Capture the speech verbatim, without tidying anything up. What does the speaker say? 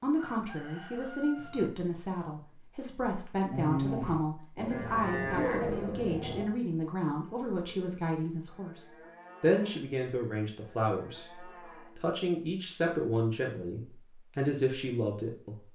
On the contrary, he was sitting stooped in the saddle his breast bent down to the pummel, and his eyes actively engaged in reading the ground over which he was guiding his horse. Then she began to arrange the flowers, touching each separate one gently, and as if she loved it.